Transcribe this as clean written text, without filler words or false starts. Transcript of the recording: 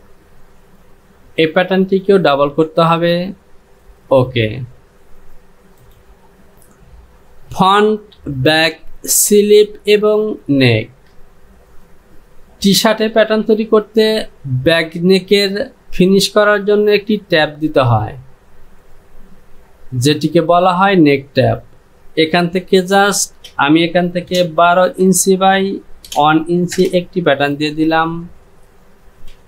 এই প্যাটার্নটিকেও ডাবল করতে হবে। ওকে, ফ্রন্ট, ব্যাক, স্লিপ এবং নেক। টি শার্টের প্যাটার্ন তৈরি করতে ব্যাক নেকের ফিনিশ করার জন্য একটি ট্যাপ দিতে হয়, যেটিকে বলা হয় নেক ট্যাপ। এখান থেকে জাস্ট আমি এখান থেকে 12 ইঞ্চি বাই 1 ইঞ্চি একটি প্যাটার্ন দিয়ে দিলাম।